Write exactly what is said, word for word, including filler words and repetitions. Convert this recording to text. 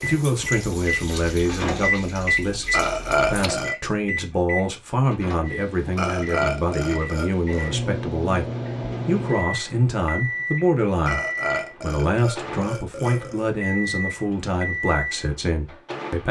If you go straight away from levies and the government house lists vast trades balls far beyond everything and everybody you ever knew in your respectable life, you cross, in time, the borderline, where the last drop of white blood ends and the full tide of black sets in. They